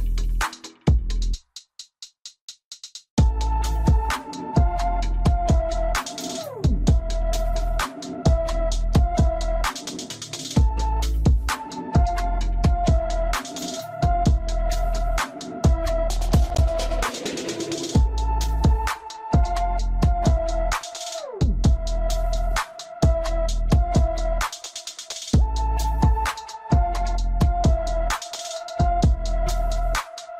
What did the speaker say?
(no speech)